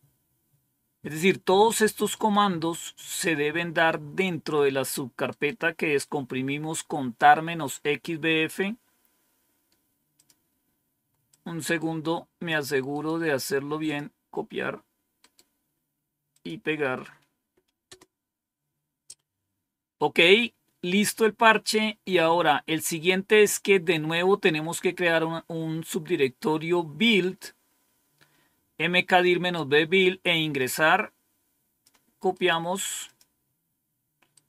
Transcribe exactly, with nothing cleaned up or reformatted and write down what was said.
Es decir, todos estos comandos se deben dar dentro de la subcarpeta que descomprimimos contar-xbf. Un segundo, me aseguro de hacerlo bien, copiar y pegar. Ok, listo el parche, y ahora el siguiente es que de nuevo tenemos que crear un, un subdirectorio build, mkdir-b build, e ingresar, copiamos,